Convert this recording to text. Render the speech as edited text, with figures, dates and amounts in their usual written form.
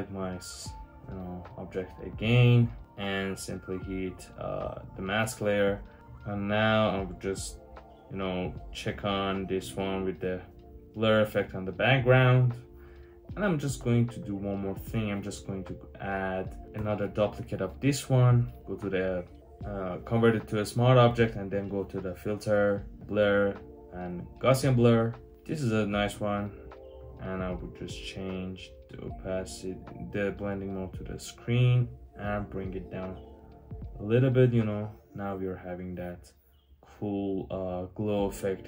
my object again and simply hit the mask layer. And now I'll just check on this one with the blur effect on the background. And I'm just going to do one more thing. I'm just going to add another duplicate of this one, go to the convert it to a smart object, and then go to the filter, blur, and Gaussian blur. This is a nice one, and I would just change the opacity, the blending mode to the screen, and bring it down a little bit. Now we're having that cool glow effect